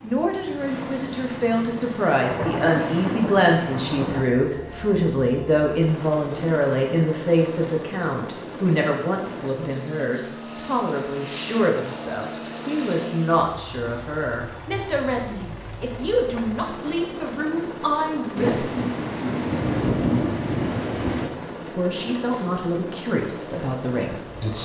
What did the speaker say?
Nor did her inquisitor fail to surprise the uneasy glances she threw, furtively though involuntarily, in the face of the Count, who never once looked in hers, tolerably sure of himself. He was not sure of her. "Mr. Redmain, if you do not leave the room, I will." For she felt not a little curious about the ring.